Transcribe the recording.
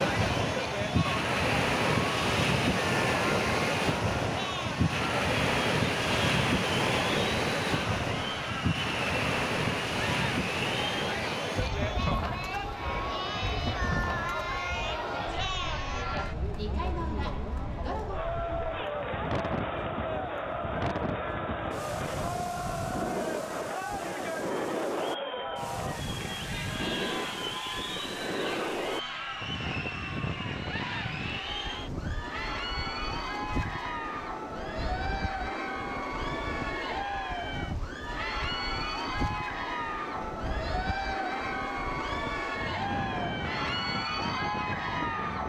(no speech)